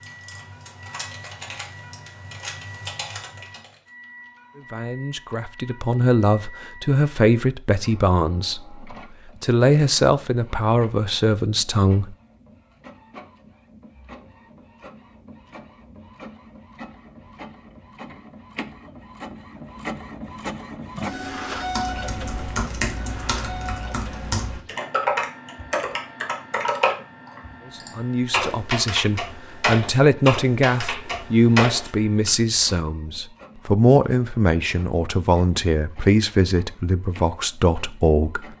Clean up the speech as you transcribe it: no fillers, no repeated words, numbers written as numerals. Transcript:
Revenge grafted upon her love to her favourite Betty Barnes, to lay herself in the power of her servant's tongue. Unused to opposition, and tell it not in Gath, you must be Mrs. Soames. For more information or to volunteer, please visit LibriVox.org.